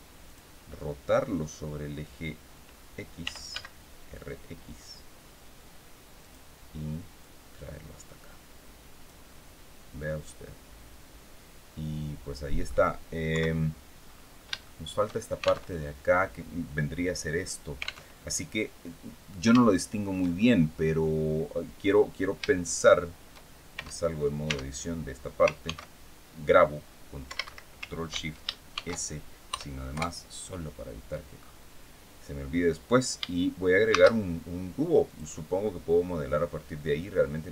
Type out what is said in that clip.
rotarlo sobre el eje X, RX, y traerlo hasta acá. Vea usted. Y pues ahí está. Nos falta esta parte de acá que vendría a ser esto. Así que yo no lo distingo muy bien, pero quiero pensar. Salgo de modo edición de esta parte. Grabo con Control Shift S, sino además solo para evitar que se me olvide después. Y voy a agregar un cubo. Supongo que puedo modelar a partir de ahí. Realmente